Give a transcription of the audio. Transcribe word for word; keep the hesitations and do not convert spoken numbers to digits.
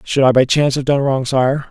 Should I by chance have done wrong, sire?